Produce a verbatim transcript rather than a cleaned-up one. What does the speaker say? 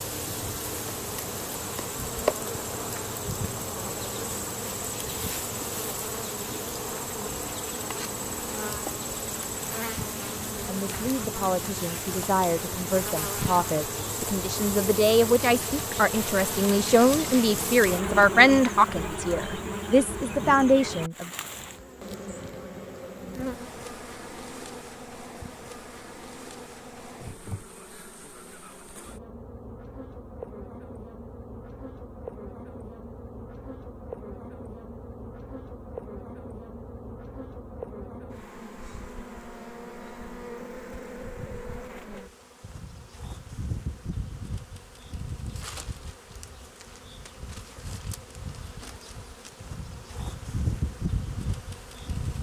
And mislead the politicians who desire to convert them to profit. The conditions of the day of which I speak are interestingly shown in the experience of our friend Hawkins here. This is the foundation of...